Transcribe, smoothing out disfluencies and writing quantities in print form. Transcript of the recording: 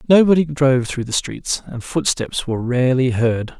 Nobody drove through the streets, and footsteps were rarely heard